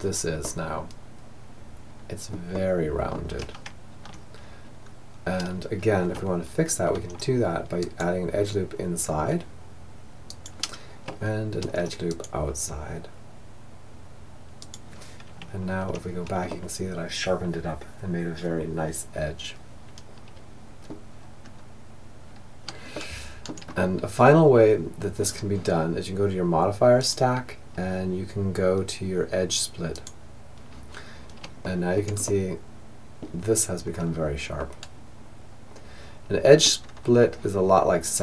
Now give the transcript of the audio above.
this is now. It's very rounded. And again, if we want to fix that, we can do that by adding an edge loop inside and an edge loop outside. And now if we go back, you can see that I sharpened it up and made a very nice edge. And a final way that this can be done is you can go to your modifier stack and you can go to your edge split. And now you can see this has become very sharp. An edge split is a lot like